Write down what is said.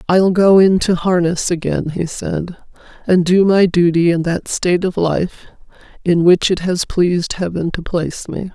"I'll go into harness again," he said, "and do my duty in that state of life in which it has pleased heaven to place me."